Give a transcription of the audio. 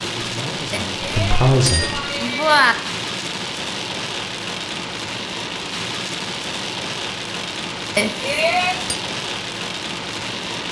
Pausa. Boa.